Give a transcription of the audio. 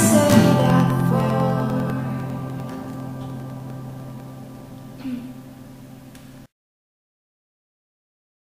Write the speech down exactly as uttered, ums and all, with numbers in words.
(no speech)